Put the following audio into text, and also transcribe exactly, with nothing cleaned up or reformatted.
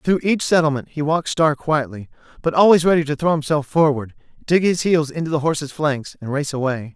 Through each settlement he walked Star quietly, but always ready to throw himself forward, dig his heels into the horse's flanks, and race away.